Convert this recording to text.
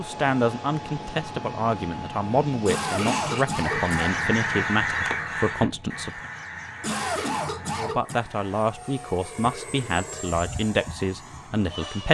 stand as an uncontestable argument that our modern wits are not to reckon upon the infinity of matter for a constant supply, but that our last recourse must be had to large indexes and little compendiums.